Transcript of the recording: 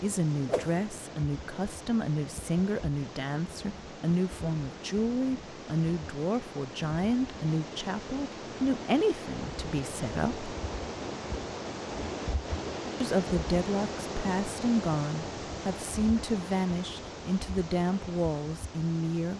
is a new dress, a new custom, a new singer, a new dancer, a new form of jewelry, a new dwarf or giant, a new chapel, a new anything to be set up. Of the deadlocks past and gone have seemed to vanish into the damp walls in mere